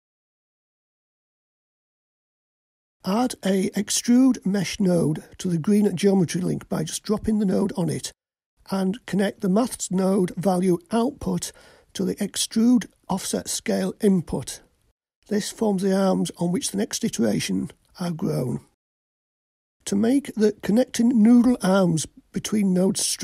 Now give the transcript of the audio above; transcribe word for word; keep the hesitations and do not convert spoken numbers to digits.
Add a extrude mesh node to the green geometry link by just dropping the node on it, and connect the maths node value output to the extrude offset scale input. This forms the arms on which the next iteration are grown. To make the connecting noodle arms between nodes